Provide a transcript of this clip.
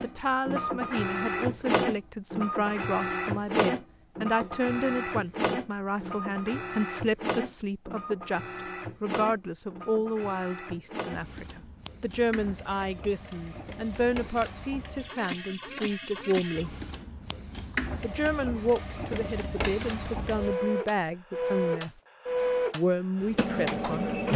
The tireless Mahina had also collected some dry grass for my bed, and I turned in at once with my rifle handy, and slept the sleep of the just, regardless of all the wild beasts in Africa. The German's eye glistened, and Bonaparte seized his hand and squeezed it warmly. The German walked to the head of the bed and took down a blue bag that hung there. "Worm we tread upon?"